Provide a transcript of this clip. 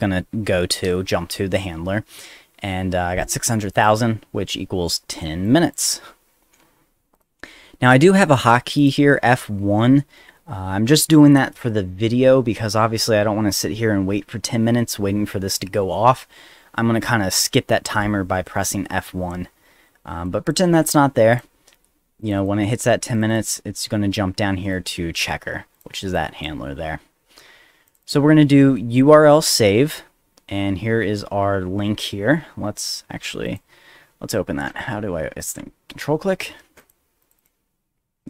going to jump to the handler. And I got 600,000, which equals 10 minutes. Now I do have a hotkey here, F1. I'm just doing that for the video because obviously I don't want to sit here and wait for 10 minutes waiting for this to go off. I'm going to kind of skip that timer by pressing F1. But pretend that's not there. You know, when it hits that 10 minutes, it's going to jump down here to checker, which is that handler there. So we're going to do URL save. And here is our link here. Let's open that. How do I, it's the control click.